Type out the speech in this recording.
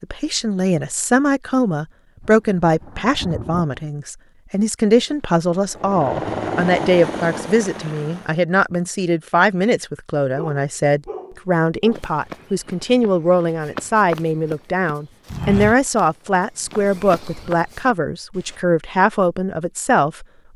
The patient lay in a semi-coma, broken by passionate vomitings, and his condition puzzled us all. On that day of Clark's visit to me, I had not been seated 5 minutes with Clodagh when I said, "Round inkpot," whose continual rolling on its side made me look down, and there I saw a flat, square book with black covers, which curved half open of itself,